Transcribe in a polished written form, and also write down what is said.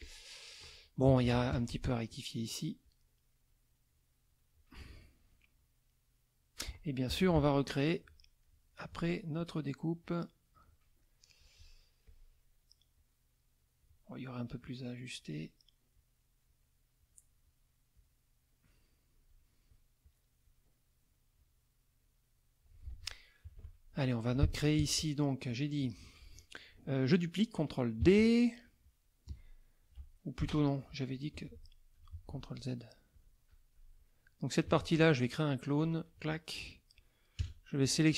Bon, il y a un petit peu à rectifier ici. Et bien sûr, on va recréer après notre découpe. Bon, il y aura un peu plus à ajuster. Allez, on va créer ici, donc, j'ai dit, je duplique, CTRL D, ou plutôt non, j'avais dit que CTRL Z. Donc cette partie-là, je vais créer un clone, clac, je vais sélectionner